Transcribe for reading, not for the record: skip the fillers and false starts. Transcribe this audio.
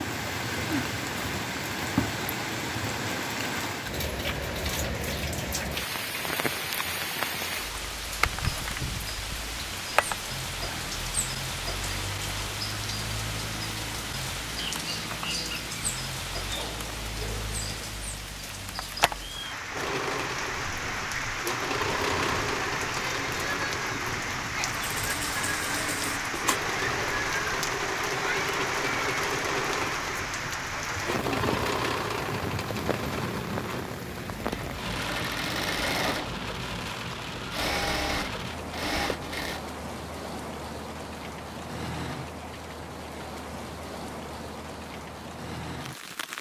(no speech)